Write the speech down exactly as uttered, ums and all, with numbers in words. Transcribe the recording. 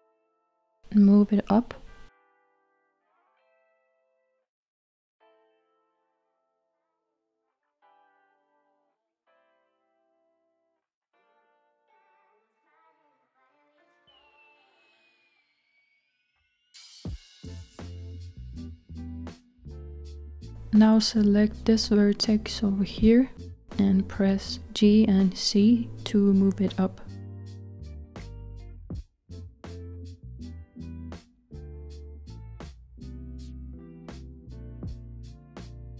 Move it up. Now select this vertex over here and press G and C to move it up.